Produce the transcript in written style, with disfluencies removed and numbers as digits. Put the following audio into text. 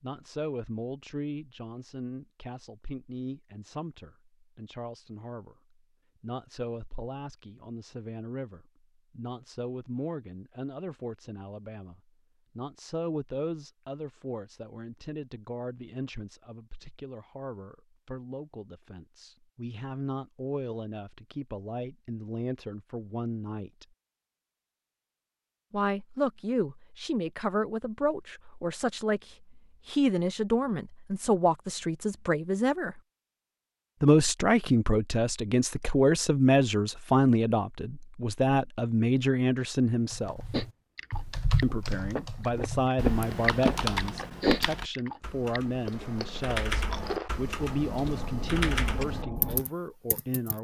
Not so with Moultrie, Johnson, Castle Pinckney, and Sumter in Charleston Harbor. Not so with Pulaski on the Savannah River. Not so with Morgan and other forts in Alabama. Not so with those other forts that were intended to guard the entrance of a particular harbor for local defense. We have not oil enough to keep a light in the lantern for one night. Why, look you, she may cover it with a brooch, or such like heathenish adornment, and so walk the streets as brave as ever. The most striking protest against the coercive measures finally adopted was that of Major Anderson himself, in preparing, by the side of my barbette guns, protection for our men from the shells, which will be almost continually bursting over or in our